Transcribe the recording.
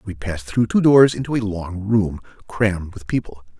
We passed through 2 doors into a long room, crammed with people.